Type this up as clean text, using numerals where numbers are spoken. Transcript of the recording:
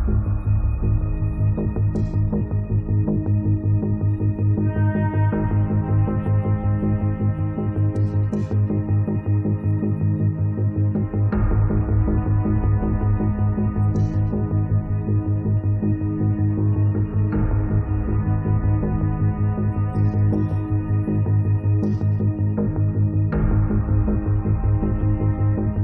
(no speech)